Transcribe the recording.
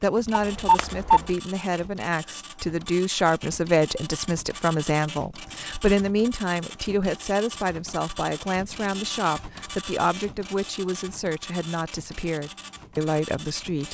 That was not until the smith had beaten the head of an axe to the due sharpness of edge and dismissed it from his anvil. But in the meantime Tito had satisfied himself by a glance round the shop that the object of which he was in search had not disappeared. The light of the street